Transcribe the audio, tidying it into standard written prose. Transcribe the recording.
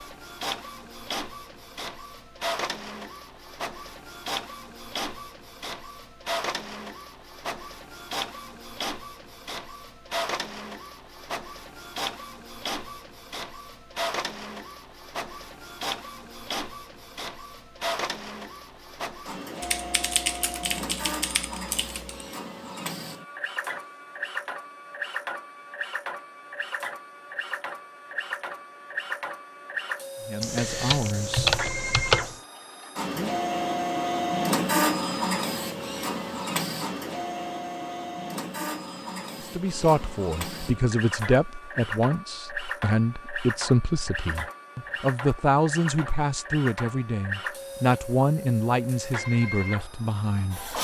As ours. It's to be sought for because of its depth at once and its simplicity. Of the thousands who pass through it every day, not one enlightens his neighbor left behind.